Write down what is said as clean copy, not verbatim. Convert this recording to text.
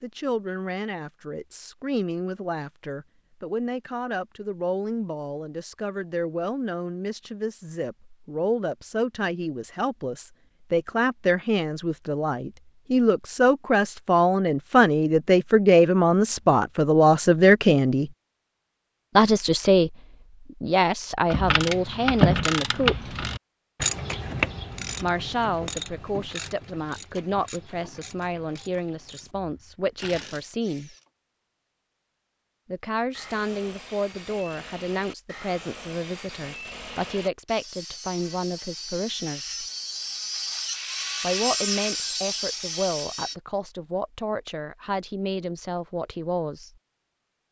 The children ran after it, screaming with laughter, but when they caught up to the rolling ball and discovered their well known mischievous Zip rolled up so tight he was helpless, they clapped their hands with delight. He looked so crestfallen and funny that they forgave him on the spot for the loss of their candy. That is to say, yes, I have an old hen left in the coop. Marshal, the precocious diplomat, could not repress a smile on hearing this response, which he had foreseen. The carriage standing before the door had announced the presence of a visitor, but he had expected to find one of his parishioners. By what immense efforts of will, at the cost of what torture, had he made himself what he was?